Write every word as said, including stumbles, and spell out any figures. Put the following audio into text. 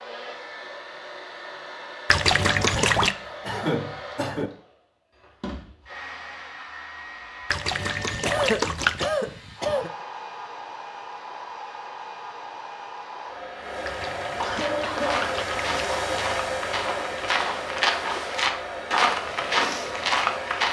(no speech)